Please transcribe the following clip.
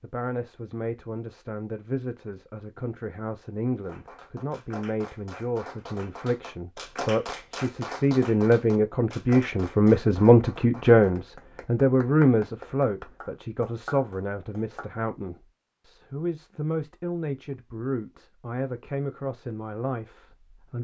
The Baroness was made to understand that visitors at a country house in England could not be made to endure such an infliction, but she succeeded in levying a contribution from Mrs. Montacute Jones, and there were rumours afloat that she got a sovereign out of Mr. Houghton, who is the most ill natured brute I ever came across in my life, and